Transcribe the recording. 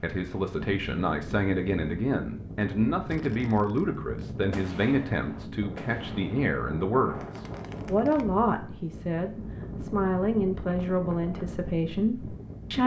At his solicitation I sang it again and again, and nothing could be more ludicrous than his vain attempts to catch the air in the words. "What a lot!" he said, smiling in pleasurable anticipation.